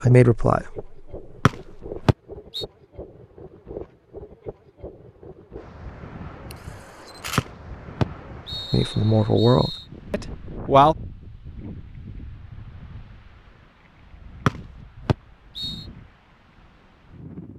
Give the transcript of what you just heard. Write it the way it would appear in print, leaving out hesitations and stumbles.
I made reply. Me from the mortal world. Well.